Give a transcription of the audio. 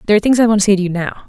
There are things I want to say to you now.